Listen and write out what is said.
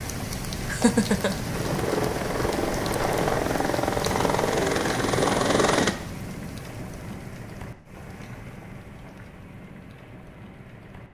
(no speech)